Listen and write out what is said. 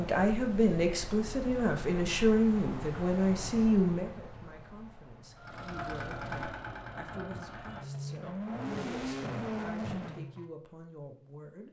I have been explicit enough in assuring you that when I see you merit my confidence, you will repent. After what has passed, sir, do you expect that I should take you upon your word?